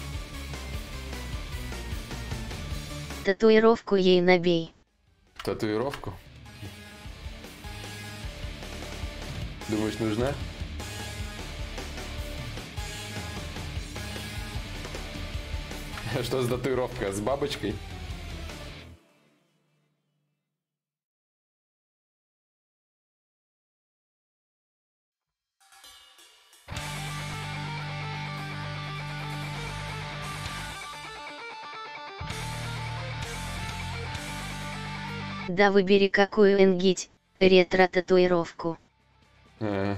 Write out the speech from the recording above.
Татуировку ей набей. Татуировку? Думаешь, нужна? Что за татуировка? С бабочкой? Да выбери какую энгить, ретро-татуировку.